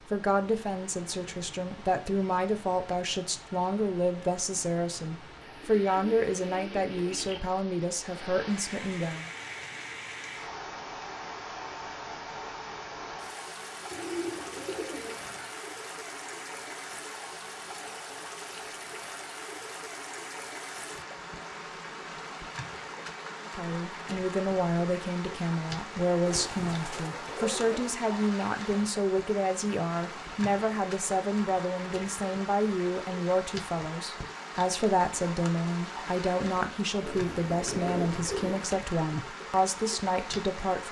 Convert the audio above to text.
For God defends, said Sir Tristram, that through my default thou shouldst longer live thus a Saracen. For yonder is a knight that ye, Sir Palomides, have hurt and smitten down. And within a while they came to Camelot, where was King Arthur. For certes, had ye not been so wicked as ye are, never had the 7 brethren been slain by you and your 2 fellows. As for that, said Dame Elaine, I doubt not he shall prove the best man of his kin except one. Cause this knight to depart